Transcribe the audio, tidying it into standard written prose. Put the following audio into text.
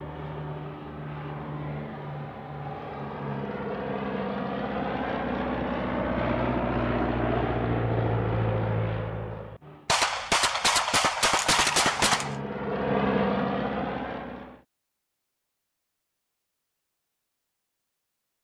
(no speech)